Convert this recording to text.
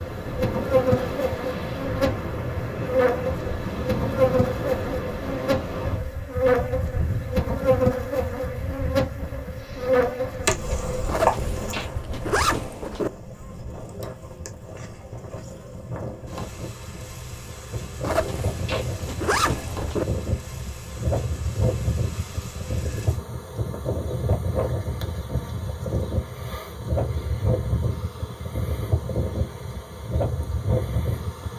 (no speech)